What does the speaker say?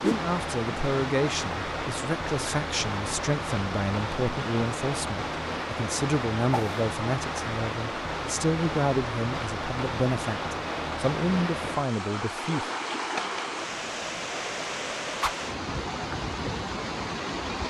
After the prorogation, this reckless faction was strengthened by an important reinforcement. A considerable number of low fanatics, however, still regarded him as a public benefactor, some indefinable defeat.